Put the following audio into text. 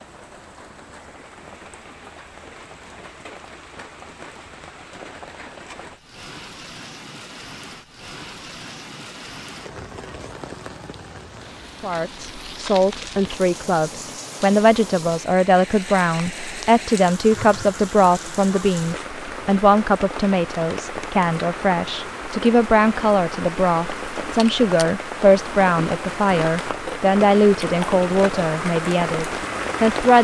Salt, and 3 cloves. When the vegetables are a delicate brown, add to them 2 cups of the broth from the beans and 1 cup of tomatoes, canned or fresh. To give a brown color to the broth, some sugar, first browned at the fire, then diluted in cold water, may be added. Then spread